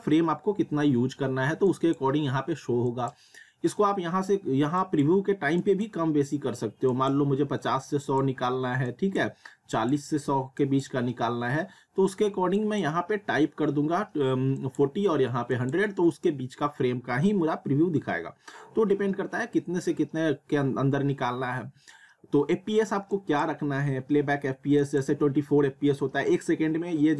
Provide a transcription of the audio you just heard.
Frame आपको कितना use करना है तो उसके अकॉर्डिंग यहाँ पे शो होगा। इसको आप यहाँ प्रीव्यू के टाइम पे भी कम बेसी कर सकते हो। मान लो मुझे 50 से 100 निकालना है, ठीक है, 40 से 100 के बीच का निकालना है, तो उसके अकॉर्डिंग मैं यहाँ पे टाइप कर दूंगा 40 और यहाँ पे 100, तो उसके बीच का फ्रेम का ही मेरा प्रीव्यू दिखाएगा। तो डिपेंड करता है कितने से कितने के अंदर निकालना है। तो FPS आपको क्या रखना है, प्लेबैक FPS जैसे 24 FPS होता है 1 सेकेंड में, ये